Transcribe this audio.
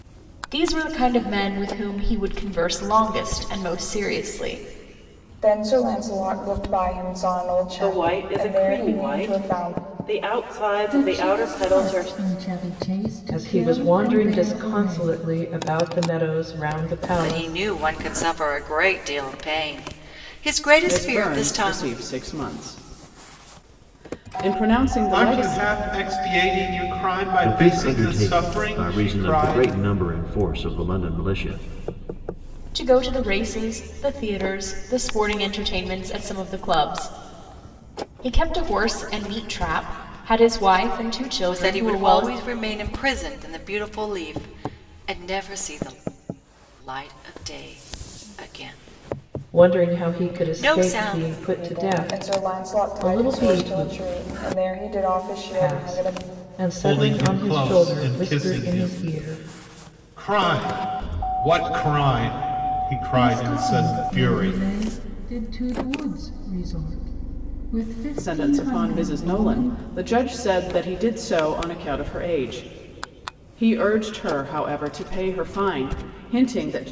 These were the kind of men with whom he would converse longest and most seriously. Then Sir Lancelot looked by him and saw an old chest. The white is a creamy white. The outsides of the outer petals are... As he was wandering disconsolately about the meadows round the palace... But he knew one could suffer a great deal of pain. His greatest fear at this time... received 6 months. In pronouncing the legacy... Aren't you half expiating your crime by facing the suffering? By reason of the great number and force of the London militia. To go to the races, the theaters, the sporting entertainments at some of the clubs. He kept a horse and meat trap, had his wife and 2 children that he would always remain imprisoned in the beautiful leaf and never see the light of day again. Wondering how he could escape being put to death, and Sir Lancelot tied his horse to a tree, and there he did off his shield and suddenly on his shoulder whispered in his ear, "Crime! What crime?" he cried in sudden fury. Did to the woods resort. With sentence upon Mrs. Nolan, the judge said that he did so on account of her age. He urged her, however, to pay her fine, hinting that